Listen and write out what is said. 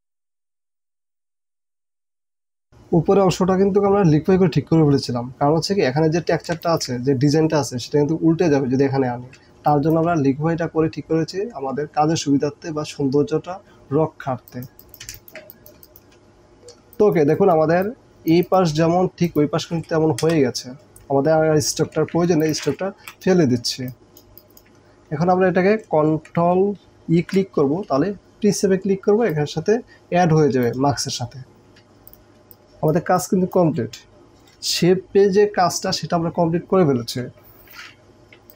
উপরে অংশটা কিন্তু আমরা লিকুইফাই করে ঠিক করে ফেলেছিলাম, কারণ হচ্ছে কি এখানে যে টেক্সচারটা আছে, যে ডিজাইনটা আছে, সেটা কিন্তু উল্টে যাবে যদি এখানে আনি। তার জন্য আমরা লিকুইফাইটা করে ঠিক করেছি আমাদের কাজের সুবিধার্থে বা সৌন্দর্যটা রক্ষার্থে। তো ওকে, দেখুন আমাদের এই পাশ যেমন ঠিক ওই পাশ কিন্তু তেমন হয়ে গেছে। আমাদের আর স্টকটার প্রয়োজন নেই, স্টকটা ফেলে দিচ্ছি। এখন আমরা এটাকে কন্ট্রোল ক্লিক করব, তাহলে প্রিসেপে ক্লিক করব, এখানের সাথে অ্যাড হয়ে যাবে মার্কসের সাথে। আমাদের কাজ কিন্তু কমপ্লিট। শেপে যে কাজটা সেটা আমরা কমপ্লিট করে ফেলেছি।